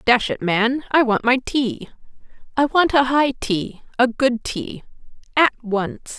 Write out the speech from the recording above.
Dash it, man, I want my tea. I want a high tea, a good tea. At once.